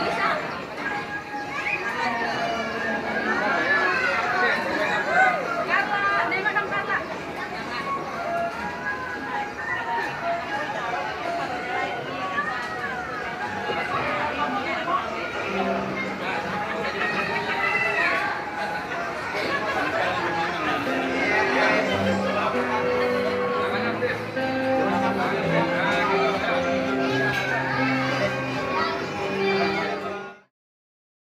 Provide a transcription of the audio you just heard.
(no speech)